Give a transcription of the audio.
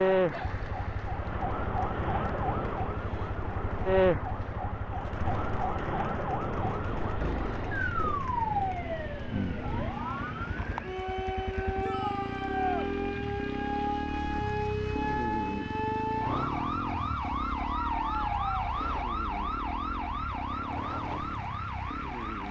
(no speech)